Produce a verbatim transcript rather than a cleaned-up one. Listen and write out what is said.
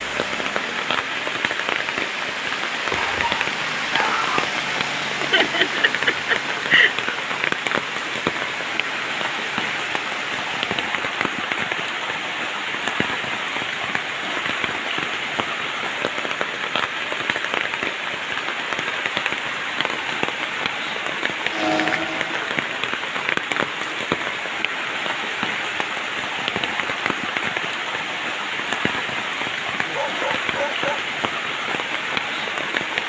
(no speech)